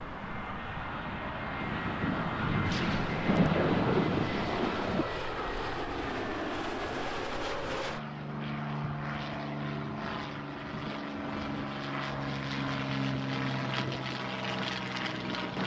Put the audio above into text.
(no speech)